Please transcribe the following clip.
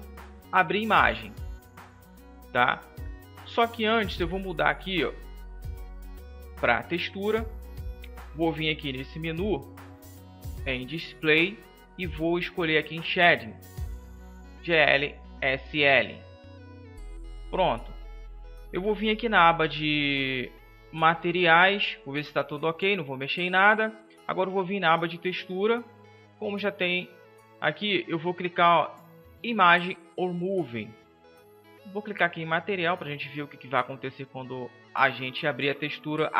abrir imagem, tá? Só que antes eu vou mudar aqui, ó, para textura. Vou vir aqui nesse menu, em Display, e vou escolher aqui em Shading, GLSL. Pronto. Eu vou vir aqui na aba de materiais, vou ver se está tudo ok, não vou mexer em nada. Agora eu vou vir na aba de textura, como já tem aqui, eu vou clicar, ó, Imagem or Moving. Vou clicar aqui em material para a gente ver o que vai acontecer quando a gente abrir a textura